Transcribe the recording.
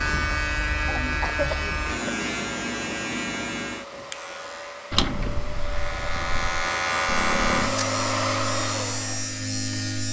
(no speech)